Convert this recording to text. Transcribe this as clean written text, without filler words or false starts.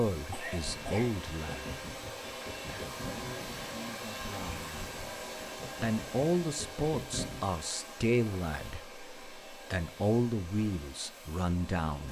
world is old land. And all the sports are stale land, and all the wheels run down.